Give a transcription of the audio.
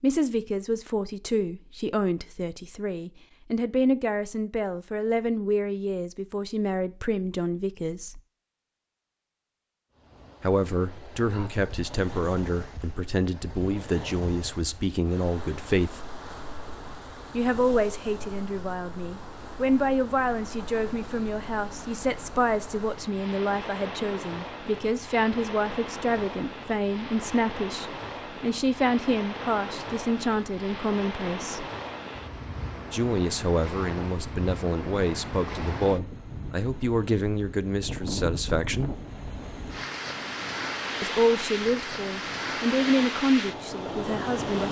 Mrs. Vickers was 42, she owned 33, and had been a garrison belle for 11 weary years before she married prim John Vickers. However, Durham kept his temper under and pretended to believe that Julius was speaking in all good faith. "You have always hated and reviled me. When by your violence you drove me from your house, you set spies to watch me in the life I had chosen. Vickers found his wife extravagant, vain, and snappish, and she found him harsh, disenchanted, and commonplace." Julius, however, in a most benevolent way, spoke to the boy. "I hope you are giving your good mistress satisfaction?" "It's all she lived for, and even in a convict ship, with her husband